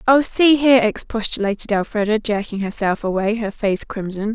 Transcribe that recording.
"Oh, see here," expostulated Elfreda, jerking herself away, her face crimson.